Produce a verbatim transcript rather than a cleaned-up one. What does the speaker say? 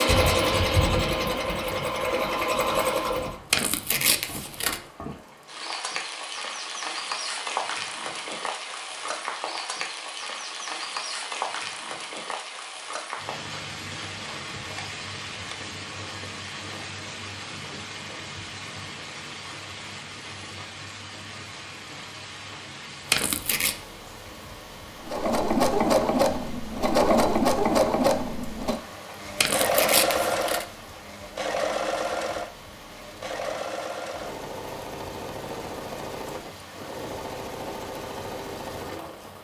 (no speech)